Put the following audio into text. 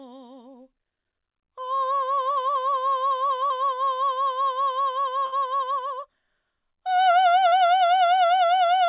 (no speech)